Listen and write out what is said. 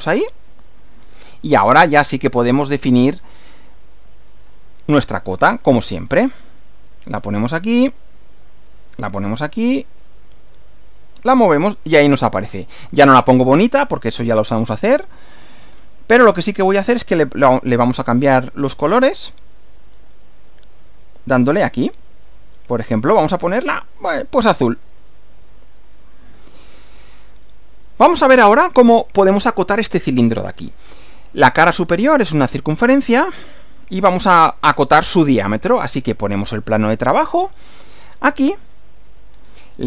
ahí. Y ahora ya sí que podemos definir nuestra cota, como siempre. La ponemos aquí, la ponemos aquí, la movemos y ahí nos aparece. Ya no la pongo bonita porque eso ya lo sabemos hacer, pero lo que sí que voy a hacer es que le vamos a cambiar los colores dándole aquí. Por ejemplo, vamos a ponerla pues azul. Vamos a ver ahora cómo podemos acotar este cilindro de aquí. La cara superior es una circunferencia y vamos a acotar su diámetro, así que ponemos el plano de trabajo aquí.